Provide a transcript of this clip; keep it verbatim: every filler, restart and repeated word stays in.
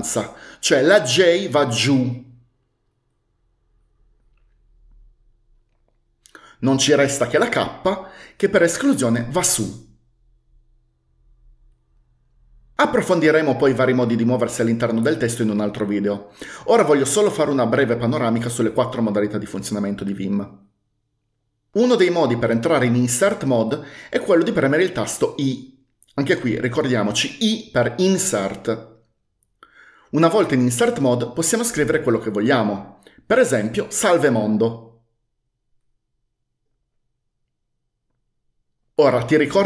cioè la J va giù, non ci resta che la K che per esclusione va su. Approfondiremo poi i vari modi di muoversi all'interno del testo in un altro video. Ora voglio solo fare una breve panoramica sulle quattro modalità di funzionamento di Vim. Uno dei modi per entrare in Insert Mode è quello di premere il tasto I. Anche qui ricordiamoci I per Insert. Una volta in Insert Mode possiamo scrivere quello che vogliamo. Per esempio, Salve mondo. Ora ti ricordi